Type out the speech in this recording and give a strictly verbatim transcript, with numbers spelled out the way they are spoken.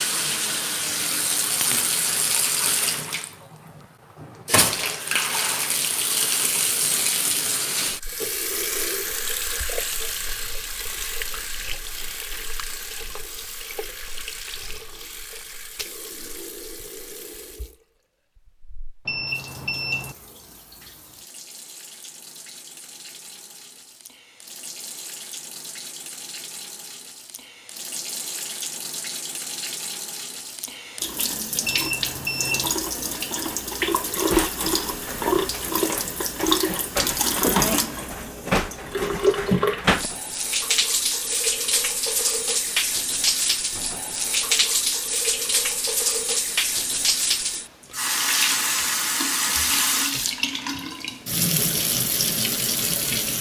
(no speech)